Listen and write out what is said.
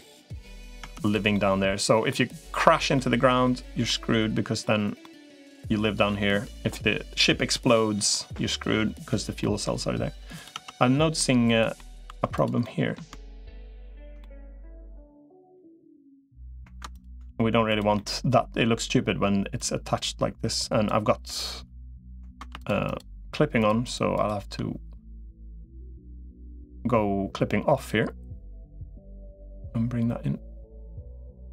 living down there. So if you crash into the ground, you're screwed, because then you live down here. If the ship explodes, you're screwed because the fuel cells are there. I'm noticing a problem here. We don't really want that. It looks stupid when it's attached like this, and I've got clipping on, so I'll have to go clipping off here and bring that in.